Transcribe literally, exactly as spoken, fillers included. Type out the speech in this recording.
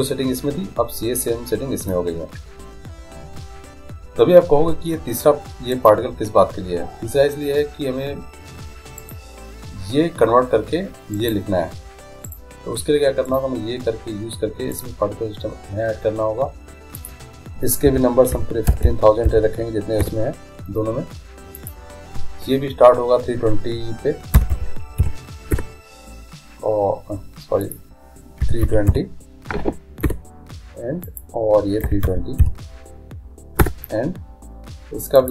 Setting इसमें थी, अब ये सेम सेटिंग इसमें हो गई है। तभी आप कहोगे कि ये तीसरा ये पार्टिकल किस बात के लिए है। तीसरा इसलिए है कि हमें ये कन्वर्ट करके ये लिखना है, तो उसके लिए क्या करना होगा, हमें ये करके यूज करके इसमें पार्टिकल सिस्टम में ऐड करना होगा। इसके भी नंबर्स हम पूरे फिफ्टीन थाउजेंड रखेंगे जितने इसमें है दोनों में। ये भी स्टार्ट होगा थ्री ट्वेंटी पे और सॉरी थ्री ट्वेंटी एंड और ये थ्री ट्वेंटी एंड इसका